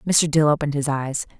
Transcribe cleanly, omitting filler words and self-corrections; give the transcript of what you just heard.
Mr. Dill opened his eyes.